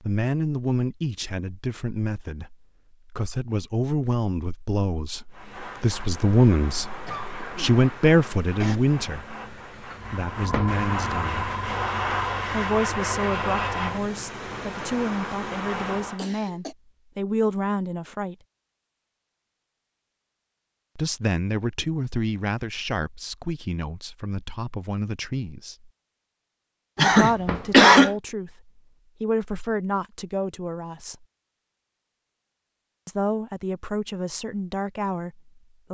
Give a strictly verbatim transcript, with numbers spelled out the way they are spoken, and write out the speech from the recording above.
The man and the woman each had a different method. Cosette was overwhelmed with blows. This was the woman's. She went barefooted in winter. That was the man's doing. Her voice was so abrupt and hoarse that the two women thought they heard the voice of a man. They wheeled round in affright. Just then there were two or three rather sharp, squeaky notes from the top of one of the trees. He brought him to tell the whole truth. He would have preferred not to go to Arras. As though, at the approach of a certain dark hour,